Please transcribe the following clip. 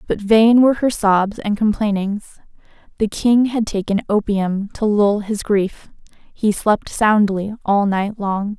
but vain were her sobs and complainings. The king had taken opium to lull his grief. He slept soundly all night long.